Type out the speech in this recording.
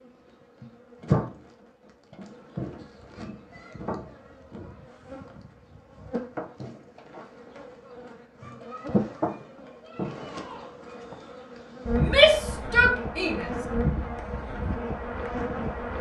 Mr. Penis!